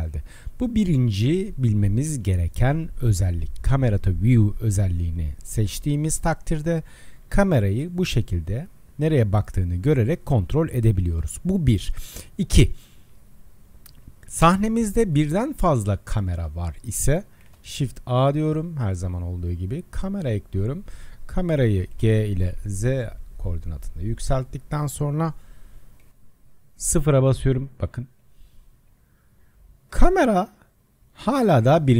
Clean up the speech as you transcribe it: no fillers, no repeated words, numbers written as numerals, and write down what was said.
Bu birinci bilmemiz gereken özellik. Camera to View özelliğini seçtiğimiz takdirde kamerayı bu şekilde nereye baktığını görerek kontrol edebiliyoruz. Bu bir. 2. Sahnemizde birden fazla kamera var ise Shift A diyorum her zaman olduğu gibi. Kamera ekliyorum. Kamerayı G ile Z koordinatında yükselttikten sonra 0'a basıyorum. Bakın. Kamera hala da birinci